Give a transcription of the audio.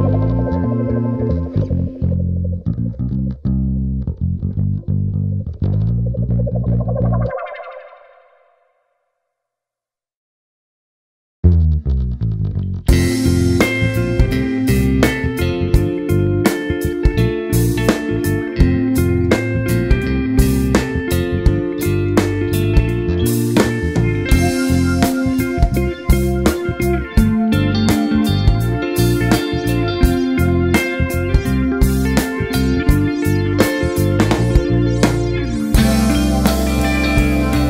(no speech)